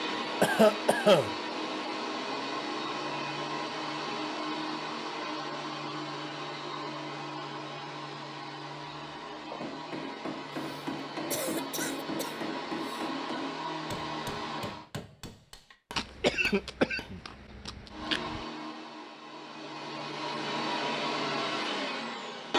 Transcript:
(no speech)